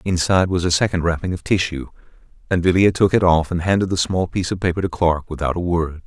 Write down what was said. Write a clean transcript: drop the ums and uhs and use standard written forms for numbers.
Inside was a second wrapping of tissue, and Villiers took it off and handed the small piece of paper to Clark without a word.